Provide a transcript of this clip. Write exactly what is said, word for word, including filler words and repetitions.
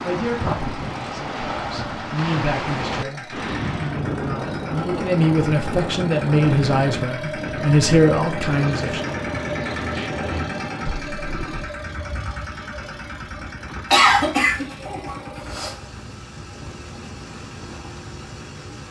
Like you're talking to me sometimes. Leaning back in his chair. And looking at me with an affection that made his eyes red, and his hair all kinds of shit.